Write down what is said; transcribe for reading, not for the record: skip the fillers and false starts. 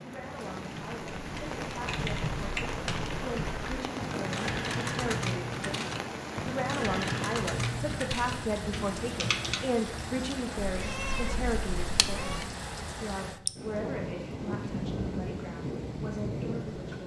Took the path dead before taken, and, reaching the ferry, interrogated the foreman. Wherever it did not touch the bloody ground was an irreligious